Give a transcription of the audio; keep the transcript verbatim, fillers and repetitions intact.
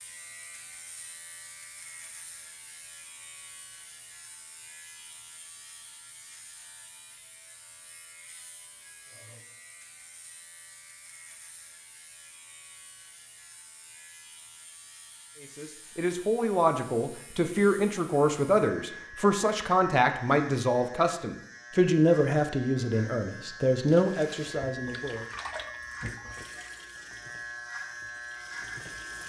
It is wholly logical to fear intercourse with others, for such contact might dissolve custom. Should you never have to use it in earnest, there's no exercise in the world